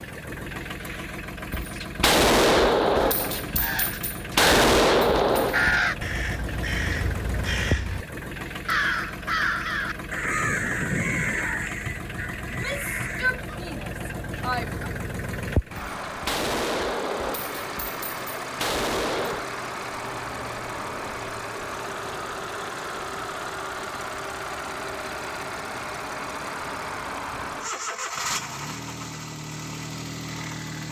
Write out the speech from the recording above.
(no speech)